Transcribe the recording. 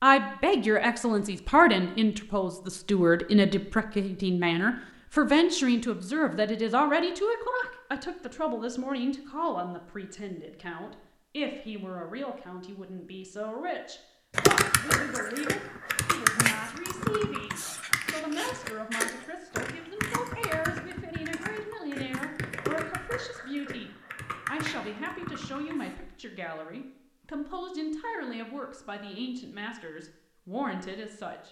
"I beg your Excellency's pardon," interposed the steward in a deprecating manner, "for venturing to observe that it is already 2 o'clock. I took the trouble this morning to call on the pretended count. If he were a real count, he wouldn't be so rich. But, would you believe it? He is not receiving. So the master of Monte Cristo gives himself airs befitting a great millionaire or a capricious beauty. I shall be happy to show you my picture gallery, composed entirely of works by the ancient masters, warranted as such.